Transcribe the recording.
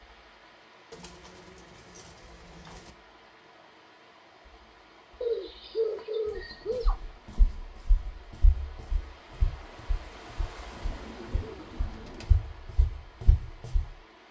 (no speech)